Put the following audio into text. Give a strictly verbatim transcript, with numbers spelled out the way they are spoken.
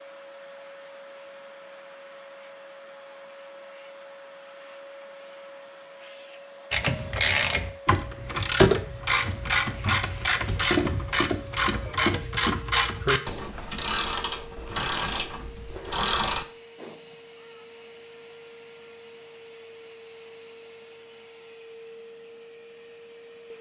(no speech)